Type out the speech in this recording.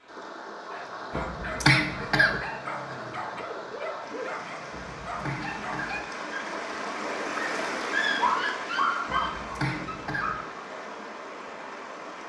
(no speech)